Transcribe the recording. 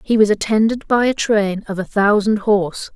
He was attended by a train of 1,000 horse,